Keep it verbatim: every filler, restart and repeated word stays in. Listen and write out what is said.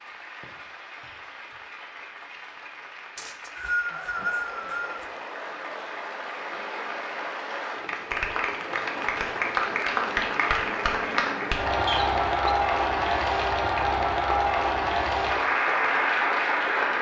(no speech)